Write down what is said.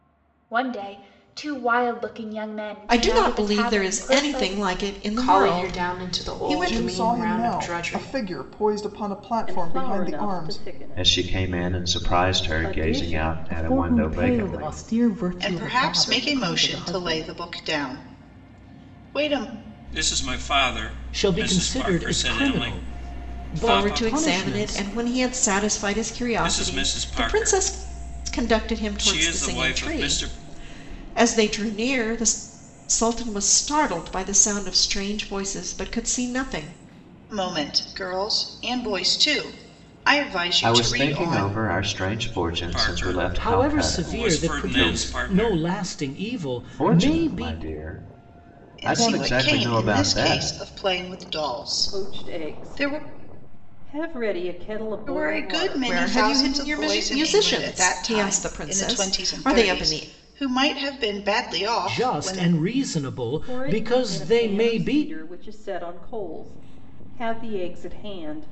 One day 2 wild-looking young men I do not believe there is anything like it in the world. Her down into the old round of drudgery. A figure poised upon a platform behind the arms. As she came in and surprised her, gazing out at a window vacantly. And perhaps make a motion to lay the book down. Wait This is my father. Shall be considered as criminal. Forward to examine it, and when he had satisfied his curiosity, the princess conducted him towards the singing tree. As they drew near, the Sultan was startled by the sound of strange voices, but could see nothing. Moment, girls, and boys too. I advise you to read on. I was thinking over our strange fortune since we left Calcutta. However severe that produce no lasting evil may be, my dear. I don't exactly know about that. In this case of playing with dolls. Poached eggs. Have ready a kettle of boiling water. There were a good many thousands of boys in England at that time, asked the princess. In the 20s and 30s. Are they up in the who might have been badly off. Just and reasonable, because they may be. Which is set on coals. Have the eggs at hand.